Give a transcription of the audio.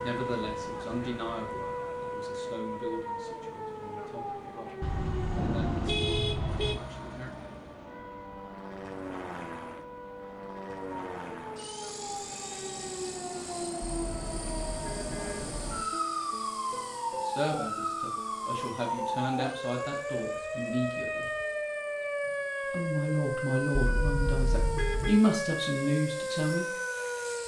Nevertheless, it was undeniable that there was a stone building situated on the top of the rock, and that was actually apparent. Sir Barrister, I shall have you turned outside that door immediately. Oh my lord, when does that? You must have some news to tell me.